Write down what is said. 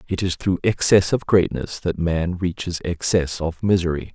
It is through excess of greatness that man reaches excess of misery.